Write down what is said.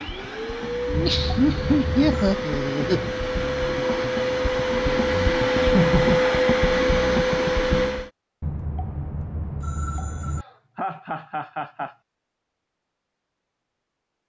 (no speech)